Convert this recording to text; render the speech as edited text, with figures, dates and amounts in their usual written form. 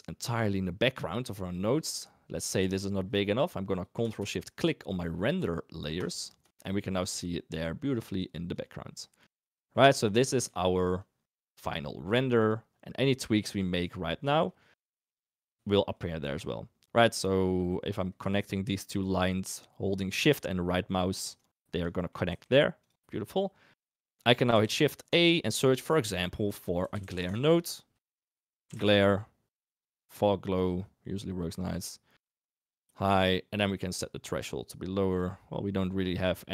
entirely in the background of our nodes. Let's say this is not big enough. I'm going to Ctrl-Shift-Click on my render layers, and we can now see it there beautifully in the background. Right, so this is our final render, and any tweaks we make right now will appear there as well. Right, so if I'm connecting these two lines, holding Shift and right mouse, they are going to connect there. Beautiful. I can now hit Shift-A and search, for example, for a glare node. Glare, fog glow, usually works nice. High, and then we can set the threshold to be lower. Well, we don't really have